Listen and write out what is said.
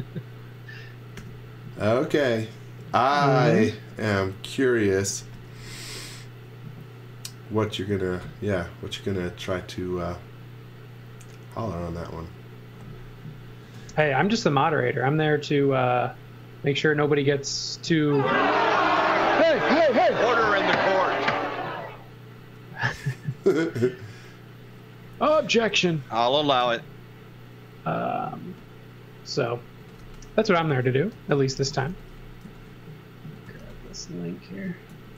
Okay. I am curious what you're gonna try to holler on that one. Hey, I'm just the moderator. I'm there to make sure nobody gets too... Hey! Order in the court. Objection. I'll allow it. So that's what I'm there to do, at least this time. Grab this link here.